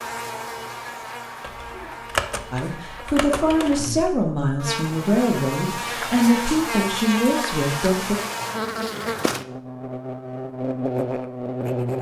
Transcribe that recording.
For the farm is several miles from the railroad, and the people she lives with don't